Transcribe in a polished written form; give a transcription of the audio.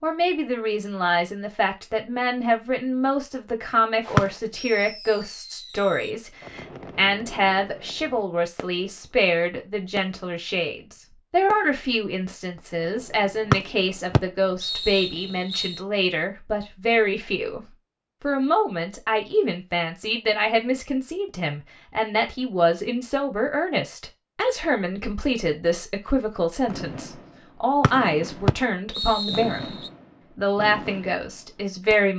Or maybe the reason lies in the fact that men have written most of the comic or satiric ghost stories, and have chivalrously spared the gentler shades. There are a few instances, as in the case of the ghost baby mentioned later, but very few. For a moment I even fancied that I had misconceived him, and that he was in sober earnest. As Hermann completed this equivocal sentence, all eyes were turned upon the Baron. The laughing ghost is very